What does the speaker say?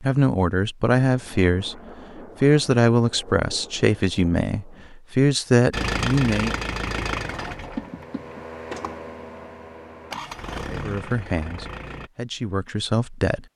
I have no orders, but I have fears. Fears that I will express, chafe as you may. Fears that you may... favor of her hands, had she worked herself dead.